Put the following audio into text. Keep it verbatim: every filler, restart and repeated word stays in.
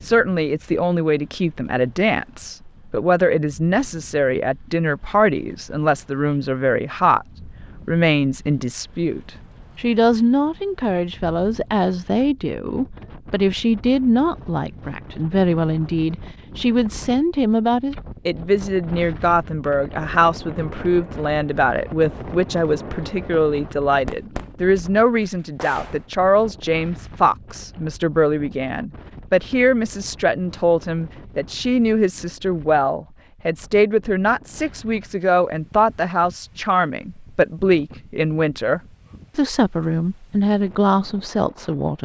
Certainly it's the only way to keep them at a dance, but whether it is necessary at dinner parties, unless the rooms are very hot, remains in dispute. She does not encourage fellows as they do, but if she did not like Bracton very well indeed, she would send him about his... It visited near Gothenburg a house with improved land about it, with which I was particularly delighted. There is no reason to doubt that Charles James Fox, Mister Burley began, but here Missus Stretton told him that she knew his sister well, had stayed with her not six weeks ago, and thought the house charming, but bleak in winter. The supper room, and had a glass of seltzer water.